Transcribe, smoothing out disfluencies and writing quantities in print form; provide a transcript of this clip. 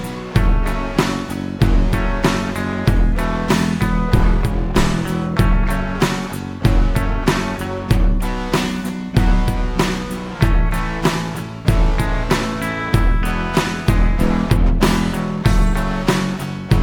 (no speech)